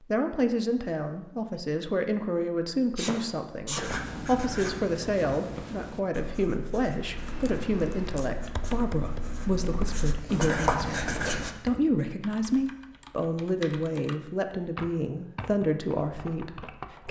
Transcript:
There are places in town, offices, where inquiry would soon produce something, offices for the sale, not quite of human flesh, but of human intellect. "Barbara," was the whispered, eager answer. "Don't you recognize me?" A livid wave leapt into being, thundered to our feet.